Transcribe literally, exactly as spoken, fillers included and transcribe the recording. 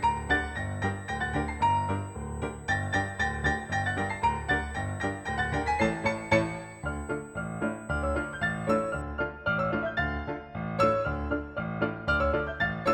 (no speech)